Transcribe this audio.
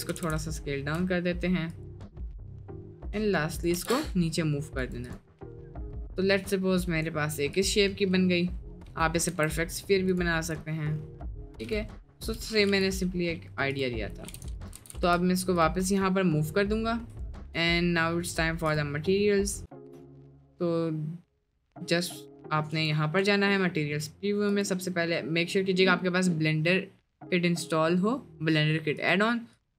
इसको थोड़ा सा स्केल डाउन कर देते हैं एंड लास्टली इसको नीचे मूव कर देना है। तो लेट्स सपोज मेरे पास एक इस शेप की बन गई। आप इसे परफेक्ट स्फीयर भी बना सकते हैं, ठीक है। सो मैंने सिंपली एक आइडिया दिया था। तो अब मैं इसको वापस यहाँ पर मूव कर दूँगा and now it's time for the materials. तो जस्ट आपने यहाँ पर जाना है मटेरियल्स प्रीव्यू में। सबसे पहले मेक श्योर कीजिएगा आपके पास ब्लेंडर किट इंस्टॉल हो, ब्लेंडर किट ऐड ऑन।